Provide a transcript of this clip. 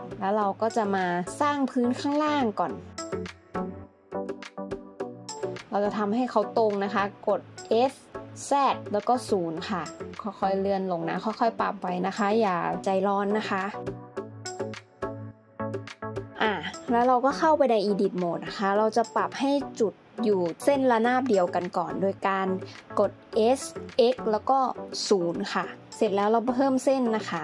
แล้วเราก็จะมาสร้างพื้นข้างล่างก่อนเราจะทำให้เขาตรงนะคะกด F Z แล้วก็0ค่ะค่อยๆเลื่อนลงนะค่อยๆปรับไปนะคะอย่าใจร้อนนะคะแล้วเราก็เข้าไปใน Edit Mode นะคะเราจะปรับให้จุดอยู่เส้นระนาบเดียวกันก่อนโดยการกด S X แล้วก็0ค่ะเสร็จแล้วเราเพิ่มเส้นนะคะ